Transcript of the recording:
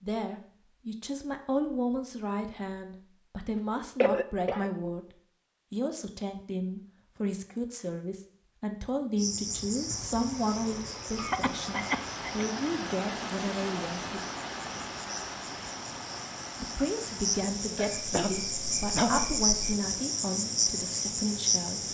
There you choose my old woman's right hand, but I must not break my word." He also thanked him for his good service, and told him to choose some one of his possessions, for he would get whatever he wanted. The Prince began to get giddy, but up went Pinati on to the second shelf.